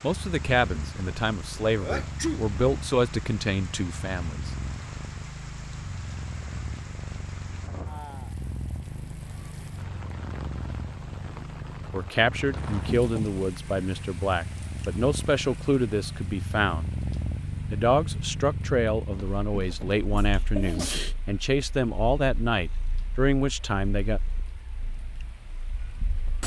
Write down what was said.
Most of the cabins in the time of slavery were built so as to contain 2 families. Were captured and killed in the woods by Mr. Black, but no special clue to this could be found. The dogs struck trail of the runaways late one afternoon and chased them all that night, during which time they got